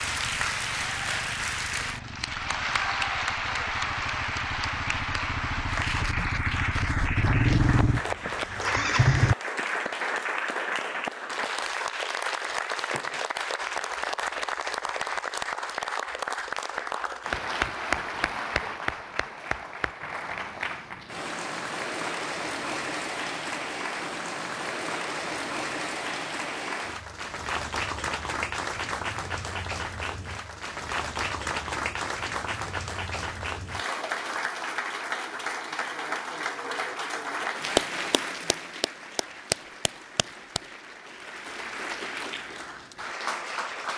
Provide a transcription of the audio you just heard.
(no speech)